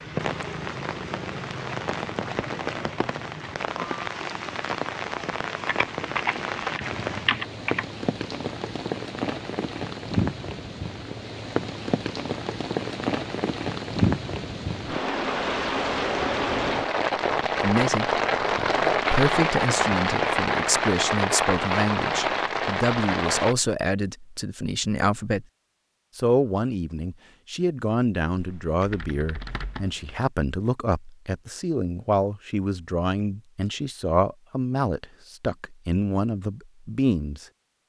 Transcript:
Amazing. Perfect instrumental for the expression of spoken language. The W was also added to the Phoenician alphabet. So one evening she had gone down to draw the beer, and she happened to look up at the ceiling while she was drawing, and she saw a mallet stuck in one of the beams.